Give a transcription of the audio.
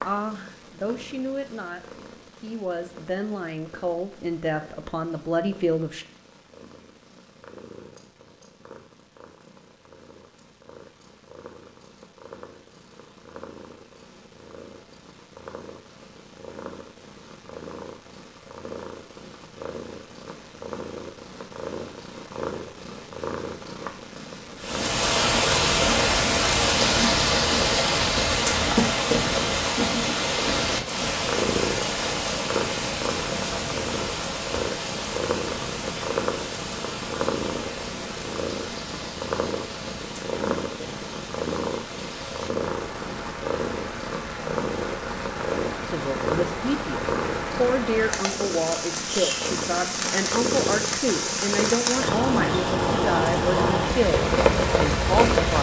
though she knew it not, he was then lying cold in death upon the bloody field of Poor dear Uncle Walt is killed, she thought, and Uncle Art too, and I don't want all my uncles to die or to be killed. And all the